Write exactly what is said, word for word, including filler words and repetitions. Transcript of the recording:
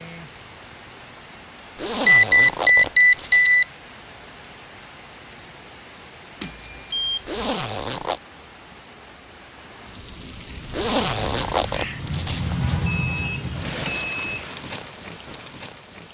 (no speech)